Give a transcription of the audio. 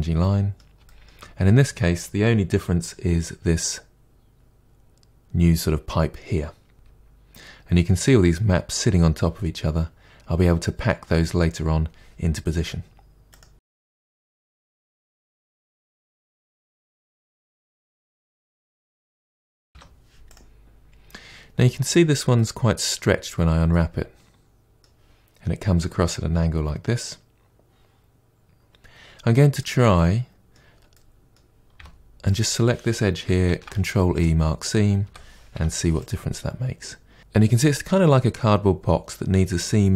line. And in this case, the only difference is this new sort of pipe here. And you can see all these maps sitting on top of each other. I'll be able to pack those later on into position. Now you can see this one's quite stretched when I unwrap it, and it comes across at an angle like this. I'm going to try and just select this edge here, Control E, mark seam, and see what difference that makes. And you can see it's kind of like a cardboard box that needs a seam